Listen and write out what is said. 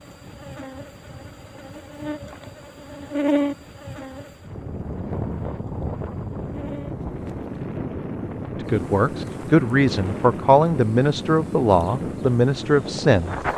Good works, good reason for calling the minister of the law the minister of sin.